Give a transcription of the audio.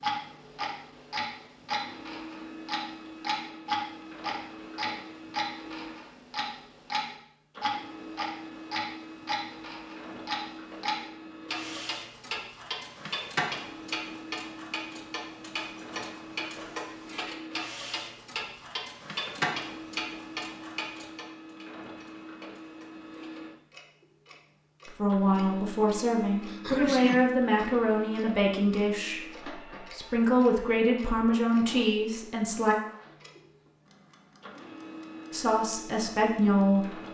For a while before serving, put a layer of the macaroni in a baking dish. Sprinkle with grated Parmesan cheese and select sauce espagnole.